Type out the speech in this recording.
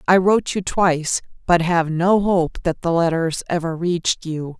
I wrote you twice, but have no hope that the letters ever reached you.